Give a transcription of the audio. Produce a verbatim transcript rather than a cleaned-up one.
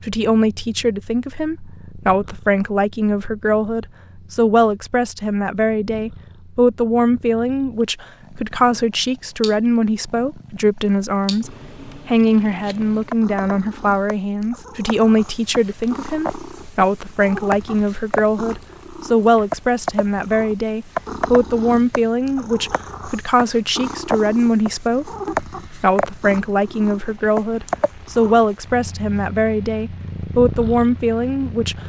Should he only teach her to think of him? Not with the frank liking of her girlhood, so well expressed to him that very day, but with the warm feeling which could cause her cheeks to redden when he spoke, drooped in his arms, hanging her head and looking down on her flowery hands. Should he only teach her to think of him? Not with the frank liking of her girlhood, so well expressed to him that very day, but with the warm feeling which could cause her cheeks to redden when he spoke? Not with the frank liking of her girlhood, so well expressed to him that very day, but with the warm feeling which